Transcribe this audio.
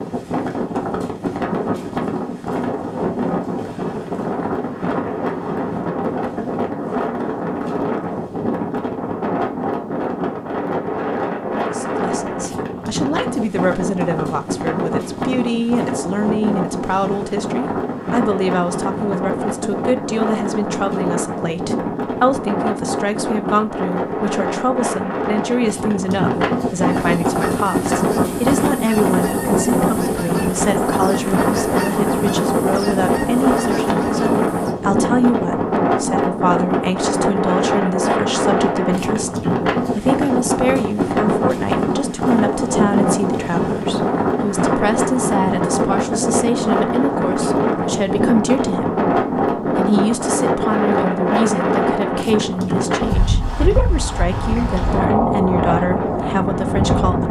I should like to be the representative of Oxford with its beauty and its learning and its proud old history. I believe I was talking with reference to a good deal that has been troubling us of late. I was thinking of the strikes we have gone through, which are troublesome and injurious things enough, as I find it to my cost. It is not everyone who can sit comfortably in a set of college rooms and let his riches grow without any exertion of his own. "I'll tell you what," said her father, anxious to indulge her in this fresh subject of interest. "I think I must spare you for a fortnight, just to run up to town and see the travelers." He was depressed and sad at this partial cessation of an intercourse which had become dear to him, and he used to sit pondering over the reason that could have occasioned this change. "Did it ever strike you that Martin and your daughter have what the French call